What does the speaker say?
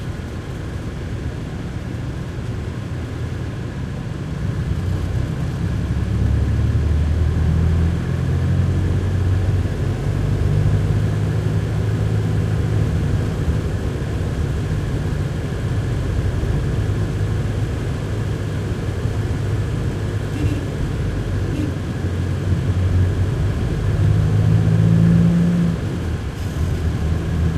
(no speech)